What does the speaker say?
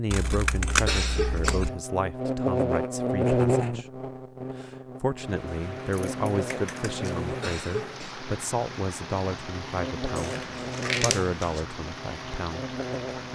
Many a broken treasure seeker owed his life to Tom Wright's free passage. Fortunately, there was always good fishing on the Fraser, but salt was $1.25 a pound, butter $1.25 a pound,